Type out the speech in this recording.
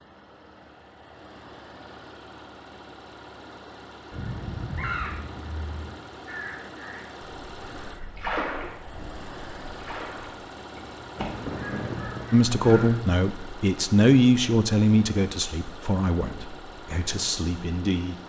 Mr. Caudle, no, it's no use your telling me to go to sleep, for I won't. Go to sleep indeed.